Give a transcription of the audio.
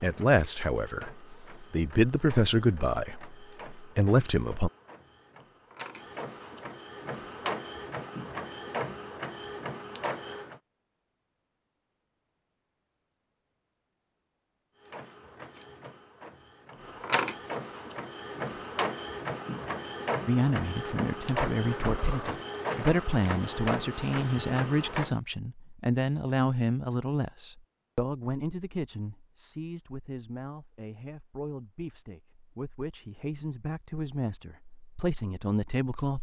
At last, however, they bid the professor goodbye and left him upon reanimated from their temporary torpidity. A better plan is to ascertain his average consumption and then allow him a little less. The dog went into the kitchen, seized with his mouth a half-broiled beefsteak, with which he hastened back to his master, placing it on the tablecloth